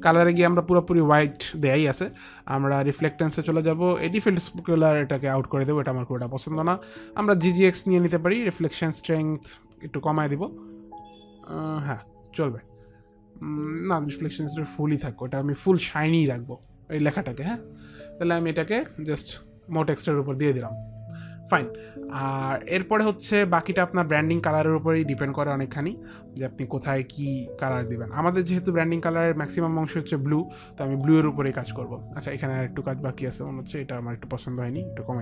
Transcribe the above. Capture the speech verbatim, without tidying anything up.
কালারে গিয়ে আমরা পুরোপুরি হোয়াইট দেয়াই আছে। আমরা রিফ্লেক্টেন্সে চলে যাব, এডি ফিল্ড স্পেকুলার এটাকে আউট করে দেবো, এটা আমার খুব একটা পছন্দ না। আমরা জিজিএক্স নিয়ে নিতে পারি, রিফ্লেকশন স্ট্রেংথ একটু কমায় দিব, হ্যাঁ চলবে না, রিফ্লেকশন ফুলই থাকবো, এটা আমি ফুল শাইনি রাখবো এই লেখাটাকে। হ্যাঁ তাহলে আমি এটাকে জাস্ট মো টেক্সটের উপর দিয়ে দিলাম, ফাইন। আর এরপরে হচ্ছে বাকিটা আপনার ব্র্যান্ডিং কালারের উপরেই ডিপেন্ড করে অনেকখানি, যে আপনি কোথায় কি কালার দেবেন। আমাদের যেহেতু ব্র্যান্ডিং কালারের ম্যাক্সিমাম অংশ হচ্ছে ব্লু, তো আমি ব্লু এর উপরেই কাজ করব। আচ্ছা এখানে আর একটু কাজ বাকি আছে মনে হচ্ছে, এটা আমার একটু পছন্দ হয়নি, একটু কমাই